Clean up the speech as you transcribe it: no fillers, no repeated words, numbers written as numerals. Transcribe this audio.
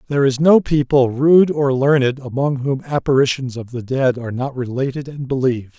There is no people, rude or learned, among whom apparitions of the dead are not related and believed.